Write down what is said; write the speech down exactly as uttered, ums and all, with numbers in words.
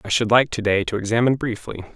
I should like today to examine briefly